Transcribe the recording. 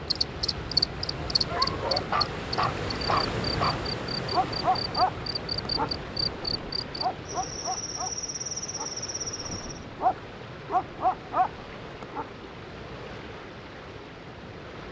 (no speech)